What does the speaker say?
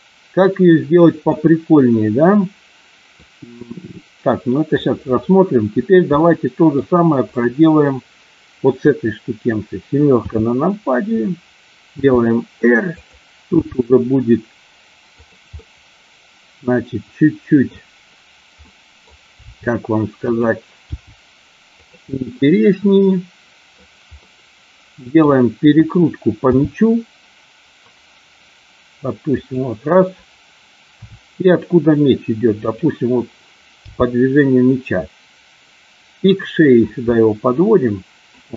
Как ее сделать поприкольнее, да? Так, ну это сейчас рассмотрим. Теперь давайте то же самое проделаем вот с этой штукенцей. Семерка на нампаде. Делаем R. Тут уже будет, значит, чуть-чуть, как вам сказать, интереснее. Делаем перекрутку по мячу. Допустим, вот раз. И откуда меч идет? Допустим, вот по движению мяча. И к шее сюда его подводим.